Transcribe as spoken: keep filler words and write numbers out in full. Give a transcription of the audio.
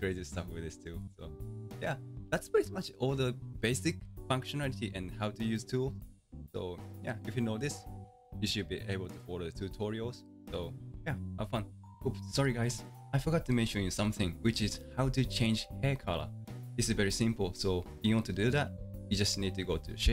crazy stuff with this too. So yeah, that's pretty much all the basic functionality and how to use tools. So yeah, if you know this, you should be able to follow the tutorials. So yeah, have fun. Oops, sorry guys, I forgot to mention you something, which is how to change hair color. This is very simple. So if you want to do that, you just need to go to shape